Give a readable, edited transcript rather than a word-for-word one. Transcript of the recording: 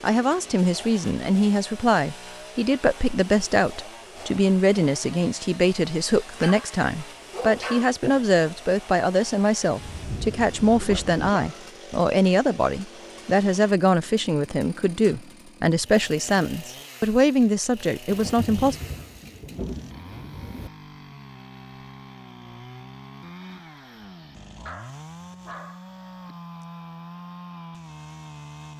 I have asked him his reason, and he has replied, he did but pick the best out, to be in readiness against he baited his hook the next time. But he has been observed, both by others and myself, to catch more fish than I, or any other body, that has ever gone a-fishing with him, could do, and especially salmons. But waiving this subject, it was not impossible.